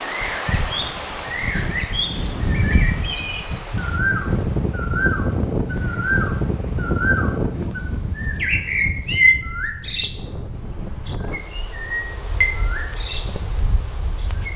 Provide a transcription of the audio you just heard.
(no speech)